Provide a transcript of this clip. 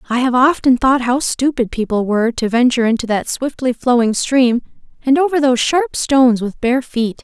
I have often thought how stupid people were to venture into that swiftly flowing stream and over those sharp stones with bare feet.